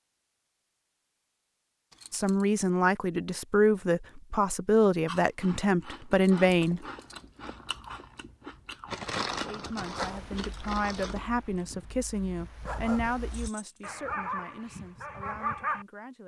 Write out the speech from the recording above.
Some reason likely to disprove the possibility of that contempt, but in vain. 8 months I have been deprived of the happiness of kissing you, and now that you must be certain of my innocence, allow me to congratulate you.